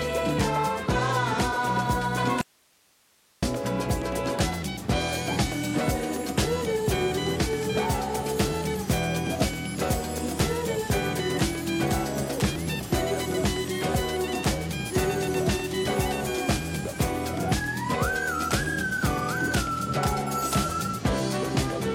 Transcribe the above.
(no speech)